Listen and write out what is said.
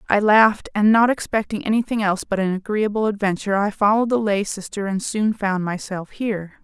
I laughed, and not expecting anything else but an agreeable adventure, I followed the lay sister and soon found myself here.